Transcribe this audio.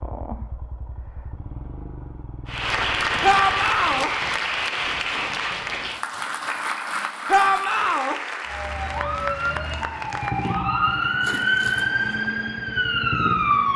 (no speech)